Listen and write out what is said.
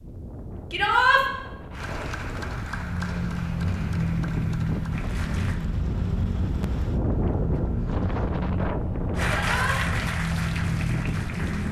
Get off!